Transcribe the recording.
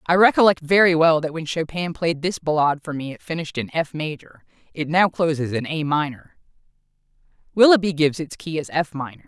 I recollect very well that when Chopin played this ballade for me, it finished in F major. It now closes in A minor. Willeby gives its key as F minor.